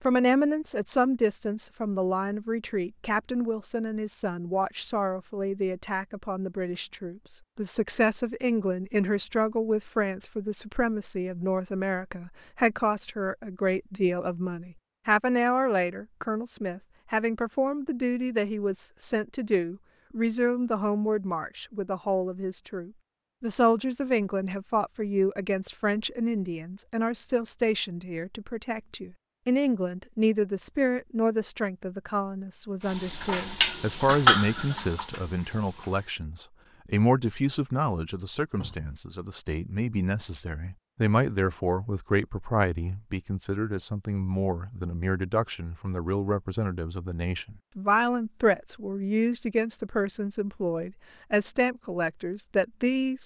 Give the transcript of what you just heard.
From an eminence at some distance from the line of retreat, Captain Wilson and his son watched sorrowfully the attack upon the British troops. The success of England in her struggle with France for the supremacy of North America had cost her a great deal of money. Half an hour later, Colonel Smith, having performed the duty that he was sent to do, resumed the homeward march with the whole of his troop. The soldiers of England have fought for you against French and Indians, and are still stationed here to protect you. In England, neither the spirit nor the strength of the colonists was understood. As far as it may consist of internal collections, a more diffusive knowledge of the circumstances of the state may be necessary. They might therefore, with great propriety, be considered as something more than a mere deduction from the real representatives of the nation. Violent threats were used against the persons employed as stamp collectors that these